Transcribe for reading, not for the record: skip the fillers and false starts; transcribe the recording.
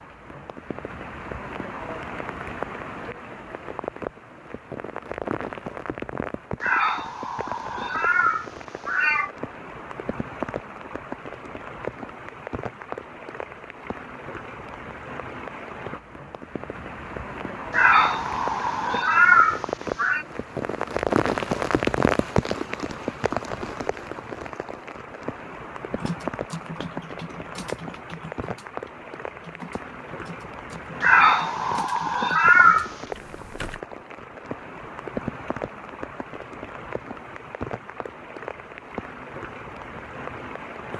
(no speech)